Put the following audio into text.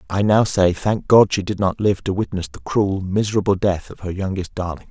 I now say, thank God she did not live to witness the cruel, miserable death of her youngest darling.